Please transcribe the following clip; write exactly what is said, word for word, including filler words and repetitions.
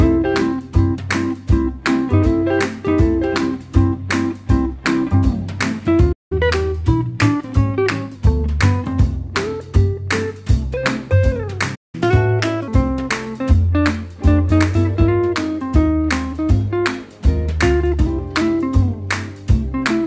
(no speech)